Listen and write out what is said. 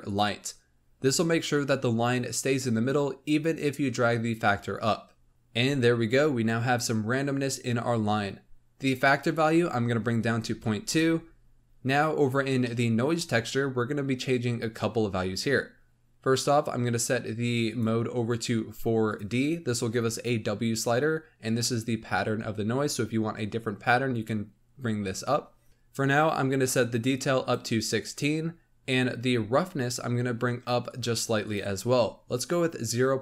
light. This will make sure that the line stays in the middle even if you drag the factor up. And there we go, we now have some randomness in our line. The factor value I'm going to bring down to 0.2. Now over in the noise texture, we're going to be changing a couple of values here. First off, I'm going to set the mode over to 4D. This will give us a W slider, and this is the pattern of the noise. So if you want a different pattern, you can bring this up. For now, I'm going to set the detail up to 16, and the roughness I'm going to bring up just slightly as well. Let's go with 0.5.